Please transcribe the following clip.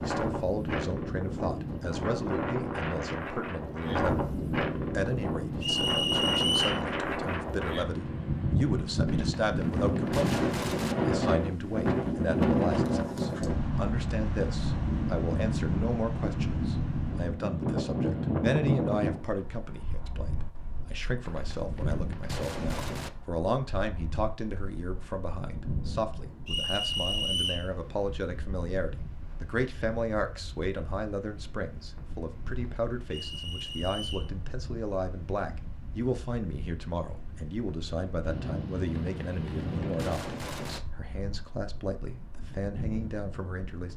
He still followed his own train of thought, as resolutely and as impertinently as ever. "At any rate," he said, switching suddenly to a tone of bitter levity, "you would have sent me to stab him without compunction." I signed him to wait, and added the last sentence. "Understand this, I will answer no more questions. I have done with this subject. Vanity and I have parted company," he explained. I shrink from myself when I look at myself now. For a long time he talked into her ear from behind, softly, with a half-smile and an air of apologetic familiarity. The great family ark swayed on high leathern springs, full of pretty powdered faces in which the eyes looked intensely alive and black. "You will find me here tomorrow, and you will decide by that time whether you make an enemy of me or not." Her hands clasped lightly, the fan hanging down from her interlaced